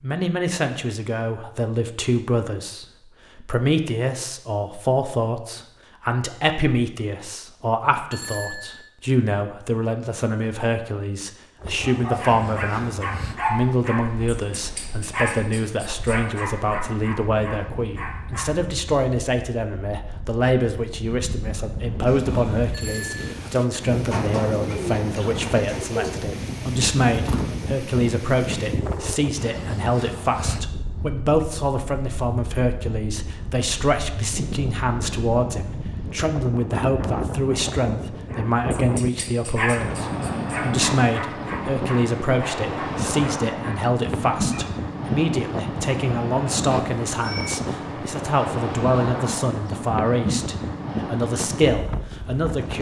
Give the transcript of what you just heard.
Many centuries ago, there lived two brothers, Prometheus, or Forethought, and Epimetheus, or Afterthought. Juno, the relentless enemy of Hercules, assuming the form of an Amazon, mingled among the others and spread the news that a stranger was about to lead away their queen. Instead of destroying his hated enemy, the labours which Eurystheus had imposed upon Hercules had only strengthened the hero and the fame for which fate had selected him. Undismayed, Hercules approached it, seized it and held it fast. When both saw the friendly form of Hercules, they stretched beseeching hands towards him, trembling with the hope that through his strength they might again reach the upper world. Undismayed, Hercules approached it, seized it and held it fast. Immediately, taking a long stalk in his hands, he set out for the dwelling of the sun in the far east. Another skill, another